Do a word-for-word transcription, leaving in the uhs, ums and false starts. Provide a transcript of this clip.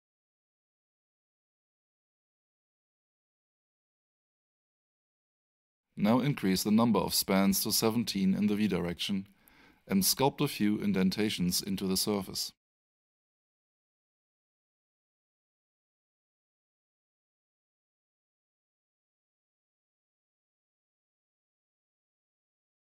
Now increase the number of spans to seventeen in the V direction and sculpt a few indentations into the surface.